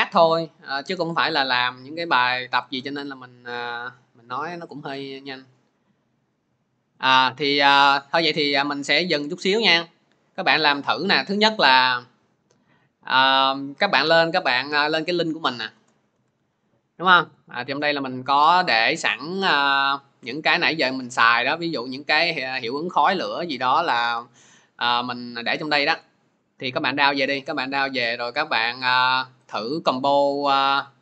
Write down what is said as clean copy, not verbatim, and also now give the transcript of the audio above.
thôi, chứ không phải là làm những cái bài tập gì, cho nên là mình nói nó cũng hơi nhanh. Thôi vậy thì mình sẽ dừng chút xíu nha. Các bạn làm thử nè. Thứ nhất là các bạn lên cái link của mình nè, đúng không? Trong đây là mình có để sẵn những cái nãy giờ mình xài đó, ví dụ những cái hiệu ứng khói lửa gì đó là mình để trong đây đó. Thì các bạn download về đi, các bạn download về rồi các bạn thử combo